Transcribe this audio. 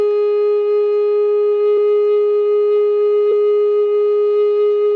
(no speech)